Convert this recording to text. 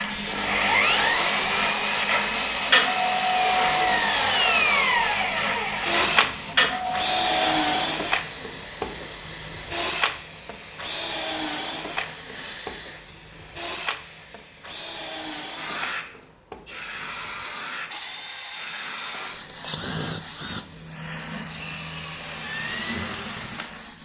(no speech)